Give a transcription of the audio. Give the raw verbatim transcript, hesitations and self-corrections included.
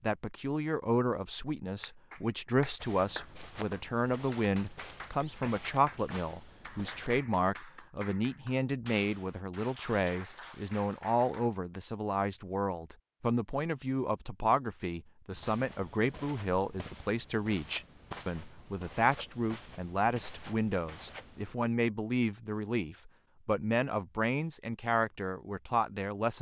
That peculiar odor of sweetness, which drifts to us with a turn of the wind, comes from a chocolate mill, whose trademark of a neat-handed maid with her little tray is known all over the civilized world. From the point of view of topography, the summit of Great Blue Hill is the place to reach, with a thatched roof and latticed windows, if one may believe the relief. But men of brains and character were taught their lesson